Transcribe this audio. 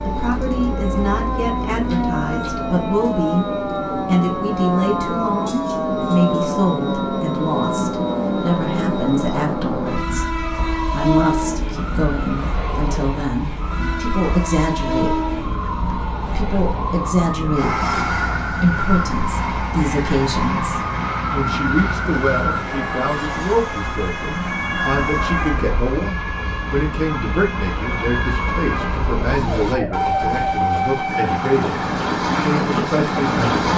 The property is not yet advertised, but will be, and if we delay too long, may be sold and lost. Whatever happens afterwards, I must keep going until then. People exaggerate importance these occasions. When she reached the well, she found that the rope was broken and that she could get no water. When it came to brickmaking, their distaste for manual labor in connection with book education became especially manifest.